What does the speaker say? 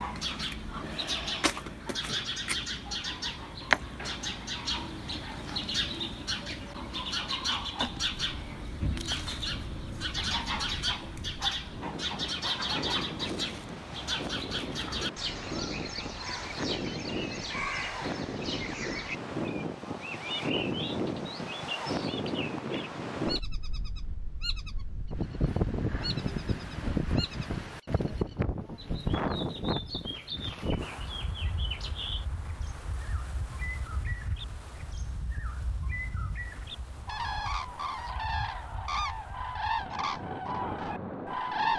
(no speech)